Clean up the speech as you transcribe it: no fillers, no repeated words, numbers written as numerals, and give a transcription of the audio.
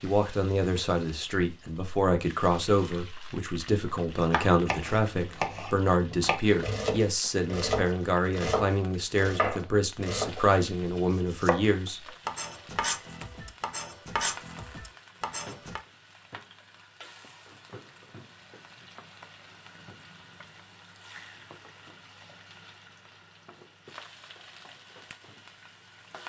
He walked on the other side of the street, and before I could cross over, which was difficult on account of the traffic, Bernard disappeared. "Yes," said Miss Berengaria, climbing the stairs with a briskness surprising in a woman of her years.